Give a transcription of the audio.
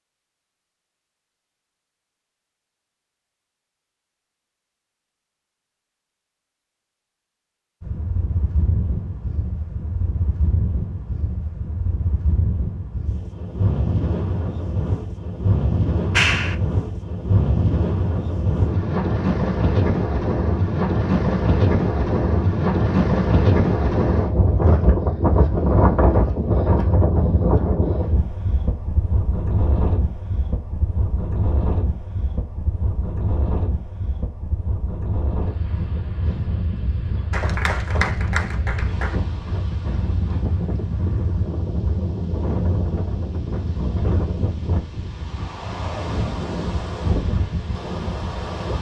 (no speech)